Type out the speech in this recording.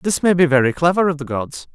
This may be very clever of the gods.